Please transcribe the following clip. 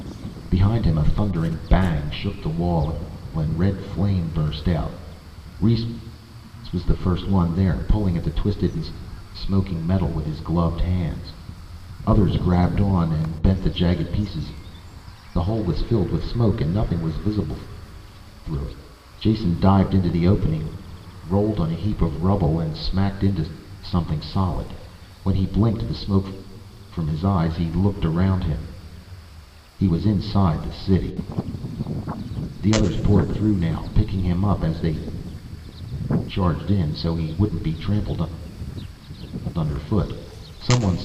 Behind him, a thundering bang shook the wall when red flame burst out. Reese was the first one there, pulling at the twisted and smoking metal with his gloved hands. Others grabbed on and bent the jagged pieces. The hole was filled with smoke and nothing was visible through it. Jason dived into the opening, rolled on a heap of rubble, and smacked into something solid. When he blinked the smoke from his eyes, he looked around him. He was inside the city. The others poured through now, picking him up as they charged in so he wouldn't be trampled underfoot. Someone